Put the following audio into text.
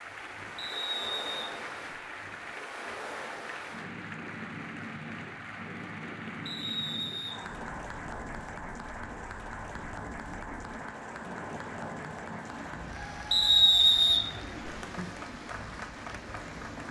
(no speech)